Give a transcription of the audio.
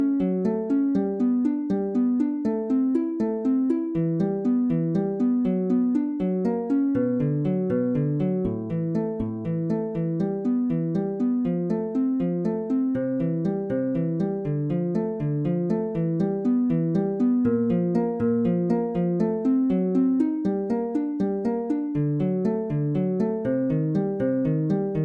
(no speech)